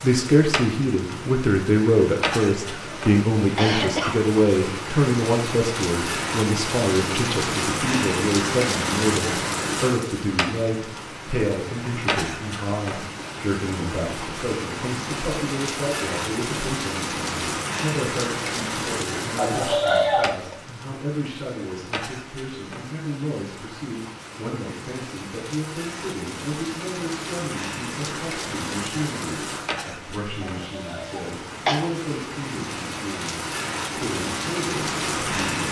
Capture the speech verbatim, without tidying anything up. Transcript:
They scarcely heeded, withered they rode at first, being only anxious to get away, turning once westward, when the spire of Chichester Cathedral rose suddenly near them, earth the dewy light, pale and intricate and high, jerking them back to the present, and the popular background with the incident. Never heard how every shadow was anticipation, and every noise pursued. One might fancy that he had been sitting with his mother strumming in some costume and machinery, a threshing machine, said, and one of those fingers was doing.